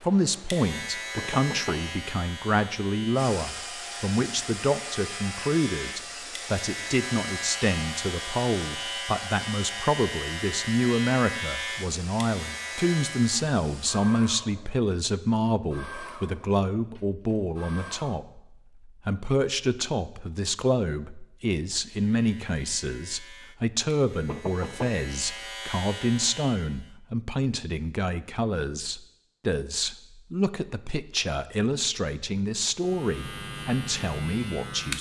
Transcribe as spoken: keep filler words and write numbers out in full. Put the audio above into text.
From this point, the country became gradually lower, from which the doctor concluded that it did not extend to the pole, but that most probably this new America was an island. Tombs themselves are mostly pillars of marble with a globe or ball on the top, and perched atop of this globe is, in many cases, a turban or a fez carved in stone and painted in gay colours. Look at the picture illustrating this story and tell me what you